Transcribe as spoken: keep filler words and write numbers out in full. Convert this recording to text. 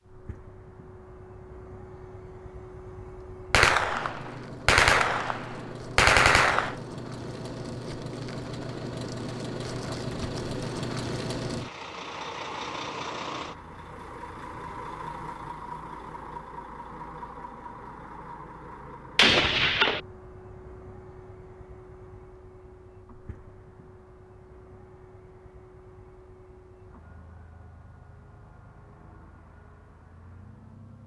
(no speech)